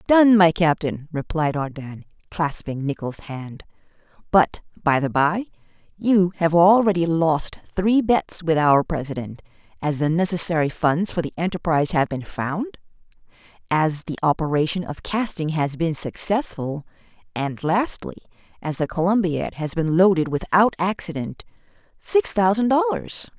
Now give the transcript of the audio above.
"Done, my captain," replied Ardan, clasping Nicholl's hand. "But, by the by, you have already lost 3 bets with our president, as the necessary funds for the enterprise have been found, as the operation of casting has been successful, and lastly, as the Columbiad has been loaded without accident. $6,000.